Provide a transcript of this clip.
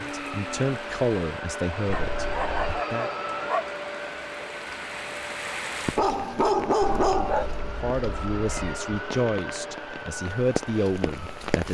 and turned colour as they heard it. Part of Ulysses rejoiced as he heard the omen that the